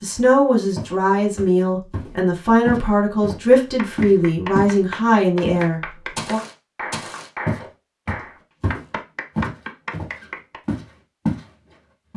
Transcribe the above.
The snow was as dry as meal, and the finer particles drifted freely, rising high in the air.